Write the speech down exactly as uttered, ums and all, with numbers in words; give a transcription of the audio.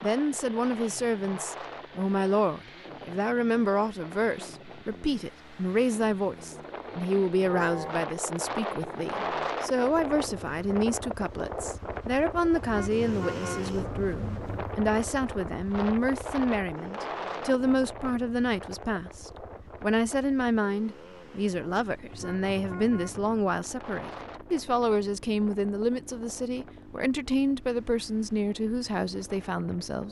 Then said one of his servants, O my lord, if thou remember aught of verse, repeat it, and raise thy voice, and he will be aroused by this and speak with thee. So I versified in these two couplets. Thereupon the Kazi and the witnesses withdrew, and I sat with them in mirth and merriment, till the most part of the night was past, when I said in my mind, These are lovers, and they have been this long while separated. These followers, as came within the limits of the city, were entertained by the persons near to whose houses they found themselves.